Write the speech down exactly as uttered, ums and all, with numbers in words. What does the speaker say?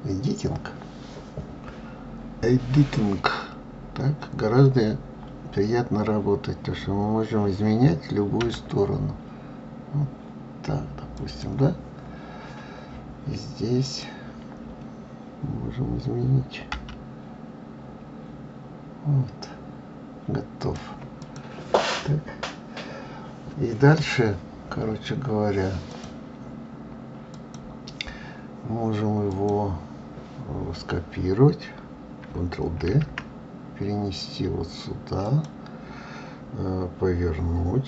Эдитинг. Эдитинг. Так, гораздо приятно работать, то что мы можем изменять любую сторону. Вот так, допустим, да? И здесь можем изменить. Вот. Готов. Так. И дальше, короче говоря, можем его скопировать, контрол дэ, перенести вот сюда, повернуть.